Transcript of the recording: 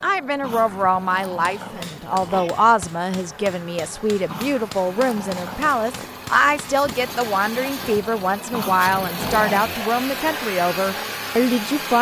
I've been a rover all my life, and although Ozma has given me a suite of beautiful rooms in her palace, I still get the wandering fever once in a while and start out to roam the country over. Did you find